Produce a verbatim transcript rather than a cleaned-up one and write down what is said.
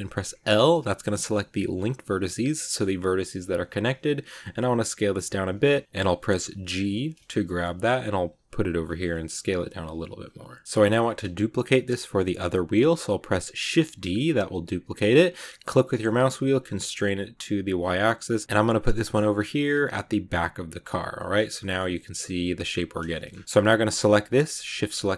and press L. That's going to select the linked vertices, so the vertices that are connected, and I want to scale this down a bit, and I'll press G to grab that, and I'll put it over here and scale it down a little bit more. So I now want to duplicate this for the other wheel, so I'll press Shift D, that will duplicate it. Click with your mouse wheel, constrain it to the y-axis, and I'm going to put this one over here at the back of the car. All right, so now you can see the shape we're getting. So I'm now going to select this, Shift select